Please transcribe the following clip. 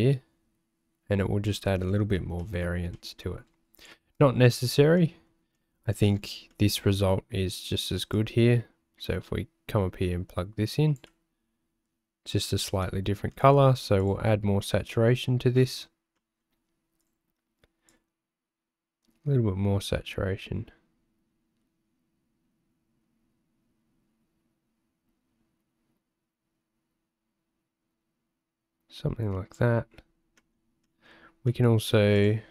here, and it will just add a little bit more variance to it. Not necessary. I think this result is just as good here. So if we come up here and plug this in, just a slightly different color, so we'll add more saturation to this. A little bit more saturation. Something like that. We can also